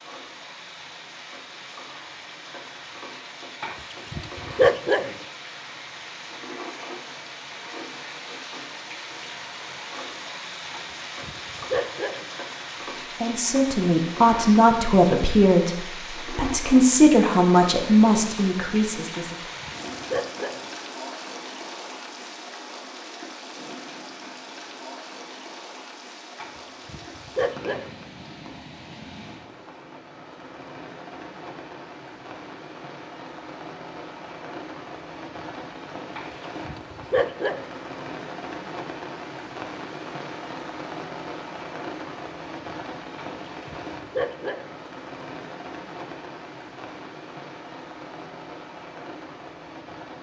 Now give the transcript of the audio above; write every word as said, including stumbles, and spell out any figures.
And certainly ought not to have appeared, but consider how much it must increase his disappointment.